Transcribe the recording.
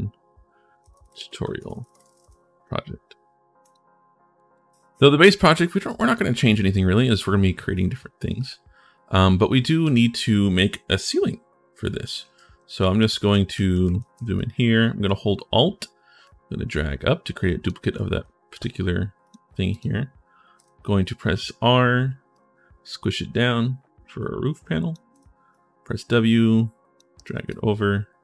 tutorial project. Though the base project, we're not going to change anything really, as we're going to be creating different things. But we do need to make a ceiling for this. So I'm just going to zoom in here. I'm going to hold Alt. I'm going to drag up to create a duplicate of that particular thing here. Going to press R, squish it down for a roof panel. Press W, drag it over,